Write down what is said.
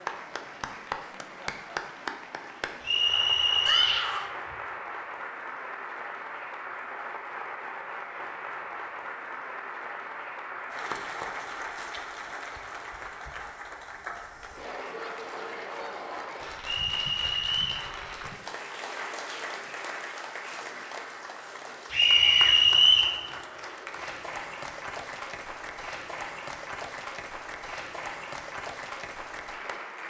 (no speech)